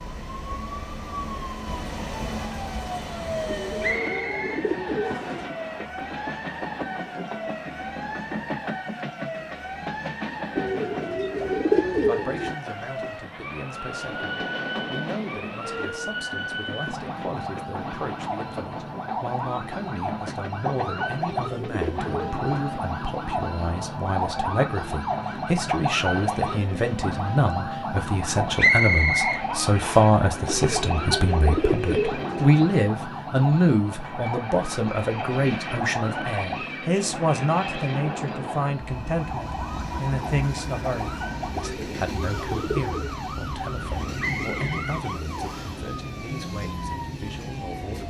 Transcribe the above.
Vibrations amounting to billions per second. We know that it must be a substance with elastic qualities that approach the infinite, while Marconi has done more than any other man to improve and popularise wireless telegraphy. History shows that he invented none of the essential elements, so far as the system has been made public. We live and move on the bottom of a great ocean of air. His was not the nature to find contentment in the things of earth. It had no coherent or telephone or any other means of converting these waves into visual or audible